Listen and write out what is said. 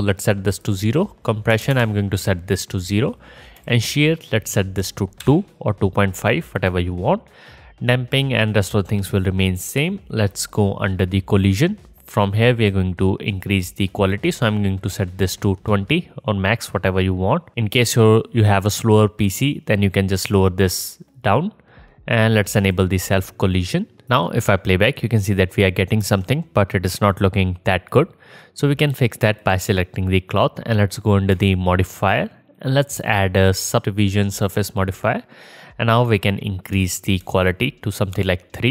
let's set this to 0. Compression, I'm going to set this to 0. And shear, let's set this to 2 or 2.5, whatever you want. Damping and rest of the things will remain same. Let's go under the collision. From here, we are going to increase the quality. So I'm going to set this to 20 or max, whatever you want. In case you have a slower PC, then you can just lower this down. And let's enable the self collision. Now, if I play back, you can see that we are getting something, but it is not looking that good. So we can fix that by selecting the cloth, and let's go under the modifier and let's add a subdivision surface modifier. And now we can increase the quality to something like 3.